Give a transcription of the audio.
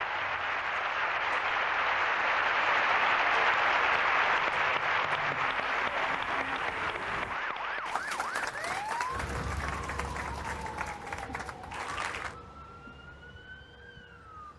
(no speech)